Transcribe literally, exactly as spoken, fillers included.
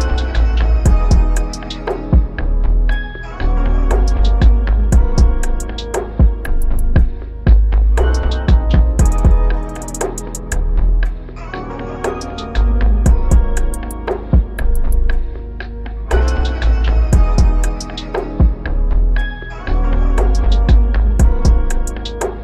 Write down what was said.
(no speech)